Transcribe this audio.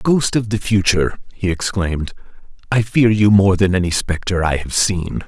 "Ghost of the future," he exclaimed, "I fear you more than any spectre I have seen."